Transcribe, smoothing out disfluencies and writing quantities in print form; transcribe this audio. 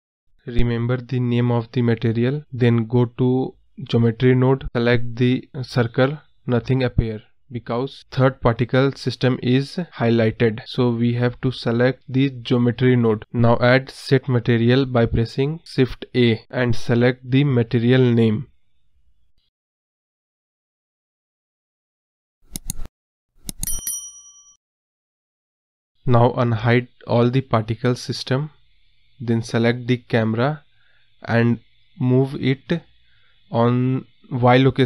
Remember the name of the material, then go to geometry node, select the circle, nothing appear because third particle system is highlighted. So we have to select the geometry node. Now add set material by pressing Shift A and select the material name. Now unhide all the particle system, then select the camera and move it on Y location.